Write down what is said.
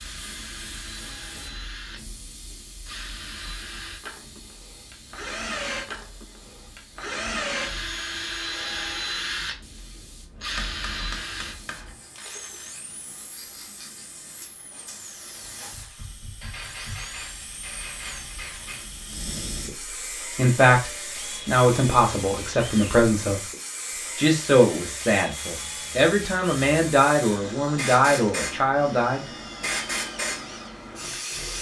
In fact, now it's impossible except in the presence of. Just so it was sadful. Every time a man died or a woman died or a child died,